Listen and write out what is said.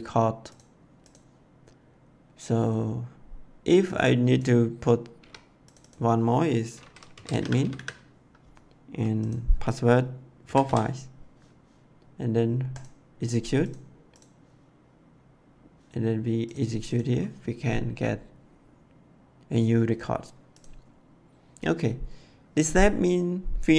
caught. So if I need to put one more is admin and password for files, and then execute, and then we execute here, we can get a new record. Okay, this step means